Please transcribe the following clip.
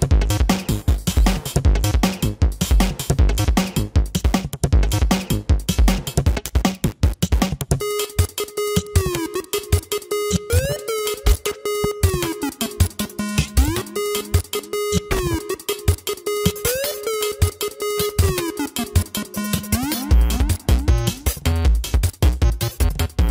(no speech)